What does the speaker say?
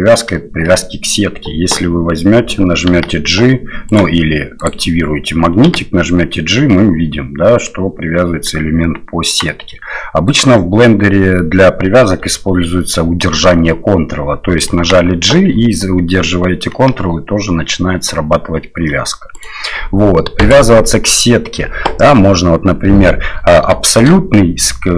привязки к сетке. Если вы возьмете, нажмете G, ну или активируете магнитик, нажмете G, мы видим, да, что привязывается элемент по сетке. Обычно в блендере для привязок используется удержание Ctrl. То есть нажали G и удерживаете Ctrl, и тоже начинает срабатывать привязка. Вот, привязываться к сетке, да, можно, вот, например, абсолютный